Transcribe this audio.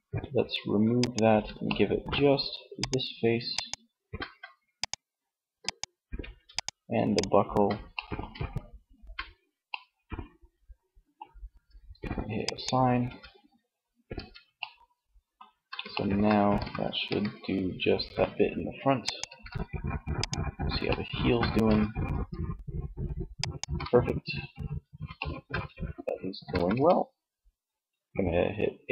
Let's remove that and give it just this face and the buckle. Hit assign. So now that should do just that bit in the front. See how the heel's doing. Perfect. That is going well. I'm gonna hit